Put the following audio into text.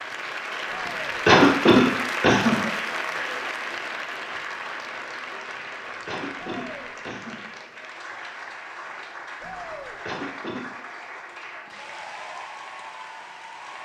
(no speech)